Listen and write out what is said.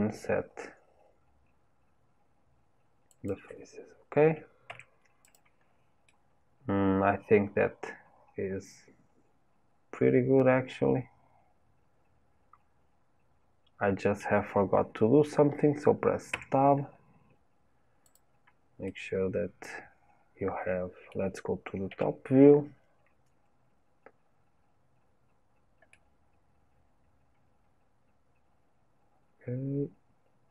set the faces. Okay, I think that is pretty good actually. I just have forgot to do something, so press tab, make sure that you have, let's go to the top view, okay,